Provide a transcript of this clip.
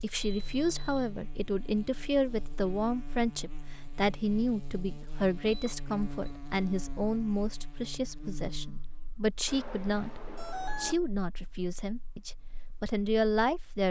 If she refused, however, it would interfere with the warm friendship that he knew to be her greatest comfort and his own most precious possession. But she could not. She would not refuse him. But in real life